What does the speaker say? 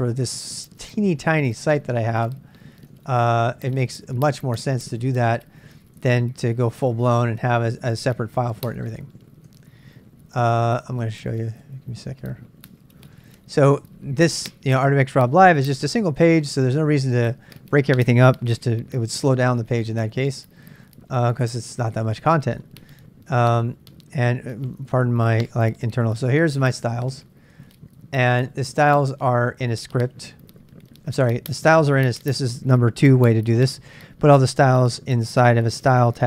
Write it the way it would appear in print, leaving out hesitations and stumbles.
for this teeny tiny site that I have, it makes much more sense to do that than to go full blown and have a separate file for it and everything. I'm going to show you. Give me a sec here. So this, Artifacts Rob Live is just a single page, so there's no reason to break everything up. It would slow down the page in that case, because it's not that much content. And pardon my internal. So here's my styles, and the styles are in a script. I'm sorry, the styles are in this is number 2 way to do this. Put all the styles inside of a style tag.